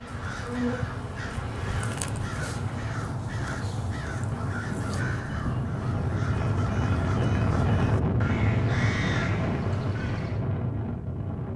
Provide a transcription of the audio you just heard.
(no speech)